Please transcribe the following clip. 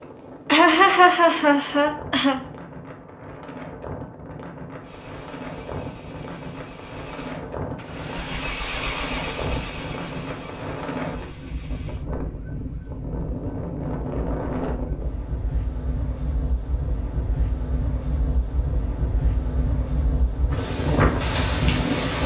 Ha ha ha ha ha ha ha.